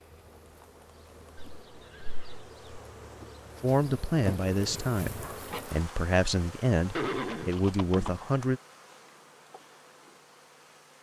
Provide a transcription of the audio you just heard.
formed a plan by this time, and perhaps in the end, it would be worth 100